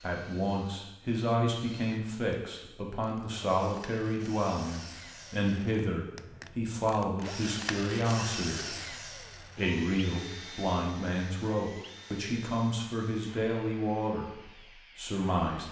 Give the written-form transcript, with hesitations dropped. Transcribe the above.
At once his eyes became fixed upon the solitary dwelling, and hither he followed his curiosity. A real blind man's road, which he comes for his daily water, surmised